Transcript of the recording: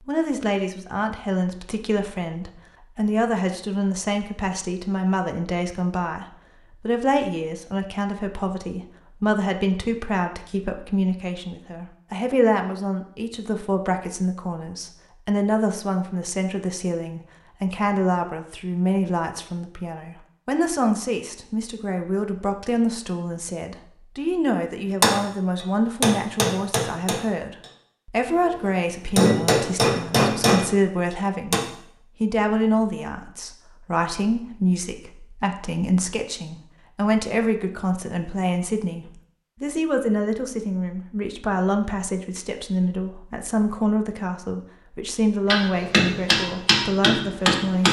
One of these ladies was Aunt Helen's particular friend, and the other had stood in the same capacity to my mother in days gone by. But of late years, on account of her poverty, Mother had been too proud to keep up communication with her. A heavy lamp was on each of the 4 brackets in the corners, and another swung from the centre of the ceiling, and candelabra threw many lights from the piano. When the song ceased, Mr. Gray wheeled abruptly on the stool and said, "Do you know that you have one of the most wonderful natural voices I have heard?" Everard Gray's opinion on artistic matters was considered worth having. He dabbled in all the arts, writing, music, acting and sketching, and went to every good concert and play in Sydney. Lizzie was in a little sitting room, reached by a long passage with steps in the middle, at some corner of the castle, which seemed a long way from the great door, the light of the first morning